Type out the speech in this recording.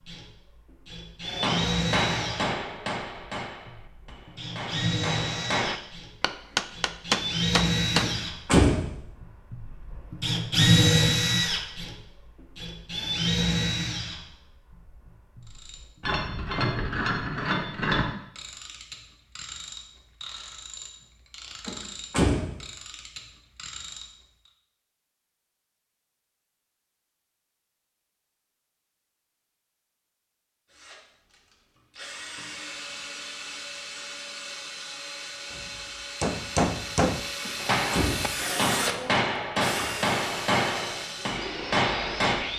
(no speech)